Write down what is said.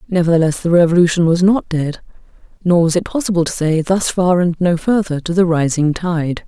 Nevertheless, the revolution was not dead, nor was it possible to say thus far and no further to the rising tide.